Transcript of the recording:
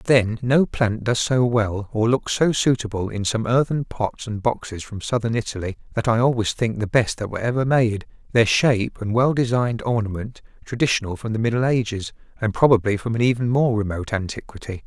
Then no plant does so well or looks so suitable in some earthen pots and boxes from southern Italy that I always think the best that were ever made. Their shape and well-designed ornament traditional from the Middle Ages, and probably from an even more remote antiquity.